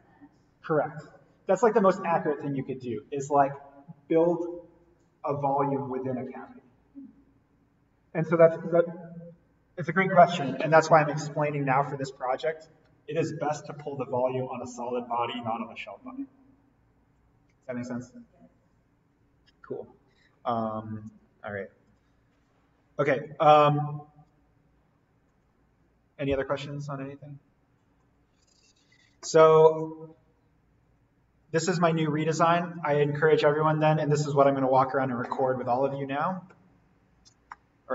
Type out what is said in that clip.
Correct. That's like the most accurate thing you could do, is like build a volume within a cavity. And so it's a great question, and that's why I'm explaining now for this project. It is best to pull the volume on a solid body, not on a shell body. Does that make sense? Cool. All right. Okay. Any other questions on anything? So this is my new redesign. I encourage everyone then, and this is what I'm going to walk around and record with all of you now.